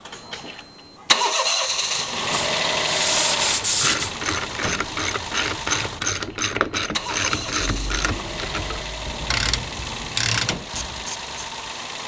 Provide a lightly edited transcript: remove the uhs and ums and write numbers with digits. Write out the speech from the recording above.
(no speech)